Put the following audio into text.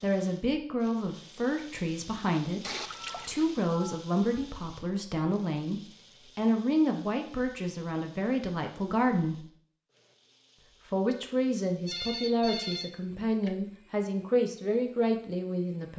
There is a big grove of fir trees behind it, 2 rows of Lombardy poplars down the lane, and a ring of white birches around a very delightful garden. For which reason his popularity as a companion has increased very greatly within the